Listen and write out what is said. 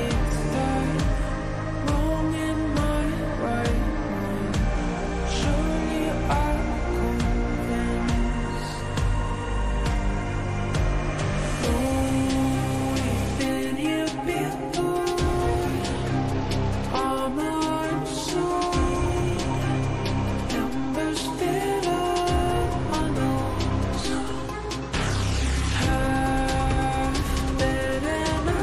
(no speech)